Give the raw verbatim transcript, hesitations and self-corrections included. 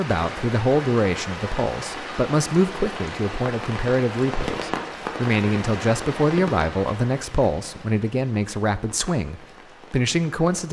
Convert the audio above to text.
about through the whole duration of the pulse, but must move quickly to a point of comparative repose, remaining until just before the arrival of the next pulse, when it again makes a rapid swing, finishing coincidentally